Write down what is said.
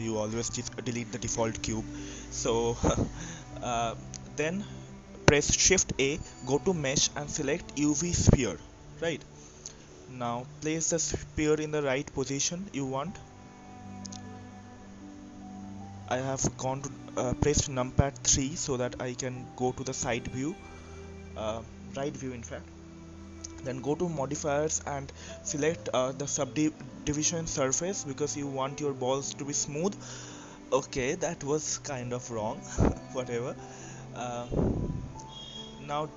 you always delete the default cube. So then press Shift A, go to mesh and select UV sphere. Right, now place the sphere in the right position you want. I have gone to pressed numpad 3 so that I can go to the side view, right view in fact. Then go to modifiers and select the subdivision surface because you want your balls to be smooth. Okay, that was kind of wrong. Whatever. Now